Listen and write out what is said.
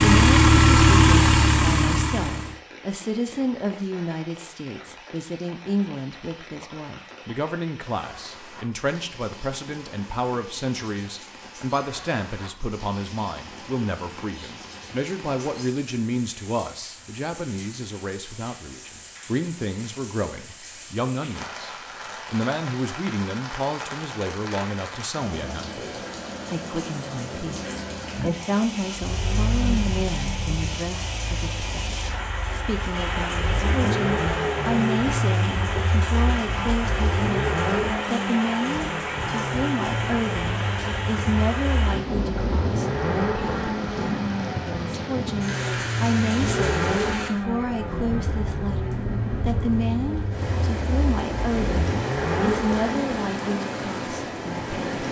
a citizen of the United States visiting England with his wife. The governing class, entrenched by the precedent and power of centuries, and by the stamp it has put upon his mind, will never free him. Measured by what religion means to us, the Japanese is a race without religion. Green things were growing, young onions, and the man who was weeding them paused from his labor long enough to sell me a handful. I quickened my pace, and found myself following the man in the dress of a cadet. Speaking of my misfortune, I may say, before I close the book, that the man to whom I owe them is never likely to cross my path. Misfortune, I may say, before I close this letter, that the man to whom I owe them is never likely to cross my path.